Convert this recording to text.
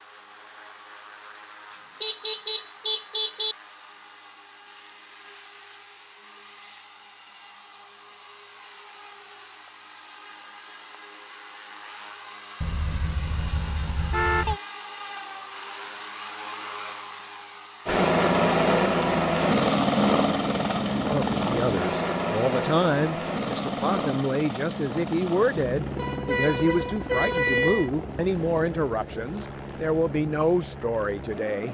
Time, Mr. Possum lay just as if he were dead, because he was too frightened to move. Any more interruptions? There will be no story today.